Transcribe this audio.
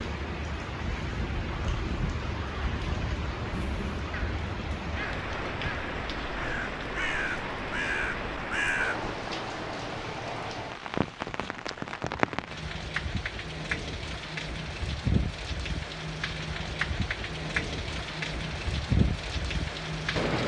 (no speech)